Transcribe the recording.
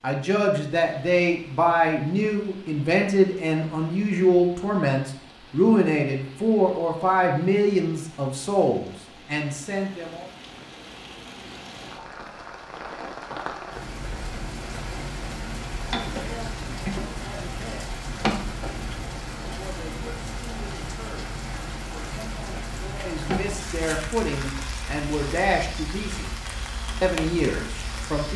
I judge that they by new, invented, and unusual torments ruinated 4 or 5 millions of souls and sent them all. Missed their footing and were dashed to pieces. 70 years.